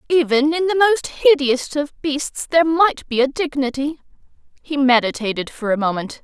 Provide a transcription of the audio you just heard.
Even in the most hideous of beasts there might be a dignity." He meditated for a moment.